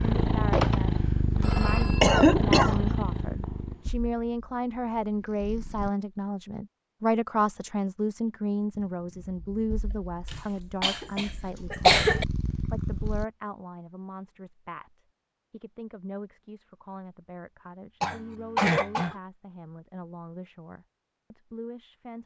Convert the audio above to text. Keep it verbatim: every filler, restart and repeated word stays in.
Sarah said, "My Madam Crawford." She merely inclined her head in grave, silent acknowledgment. Right across the translucent greens and roses and blues of the west hung a dark, unsightly cloud, like the blurred outline of a monstrous bat. He could think of no excuse for calling at the Barrett cottage, so he rode slowly past the hamlet and along the shore. Its bluish, phantom